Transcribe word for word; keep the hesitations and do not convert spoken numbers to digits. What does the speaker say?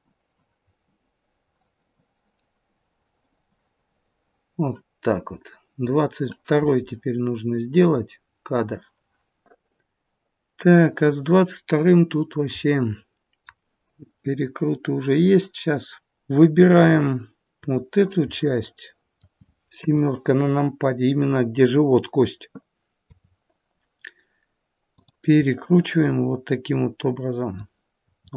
Вот так вот. двадцать второй теперь нужно сделать кадр. Так, а с двадцать вторым тут вообще перекруты уже есть. Сейчас выбираем вот эту часть. Семерка на нампаде, именно где живот, кость. Перекручиваем вот таким вот образом.